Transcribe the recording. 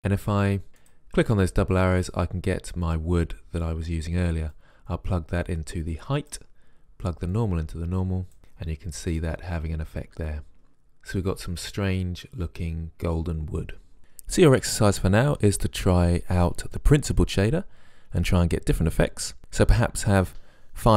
And if I click on those double arrows, I can get my wood that I was using earlier. I'll plug that into the height, plug the normal into the normal, and you can see that having an effect there. So we've got some strange looking golden wood. So your exercise for now is to try out the Principled shader and try and get different effects. So perhaps have